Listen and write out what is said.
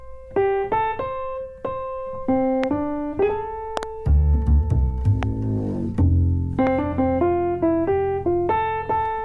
(no speech)